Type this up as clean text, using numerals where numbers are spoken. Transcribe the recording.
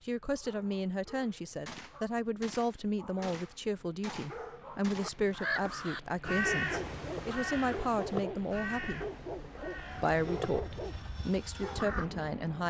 She requested of me in her turn, she said, that I would resolve to meet them all with cheerful duty, and with a spirit of absolute acquiescence. It was in my power to make them all happy. By a retort, mixed with turpentine and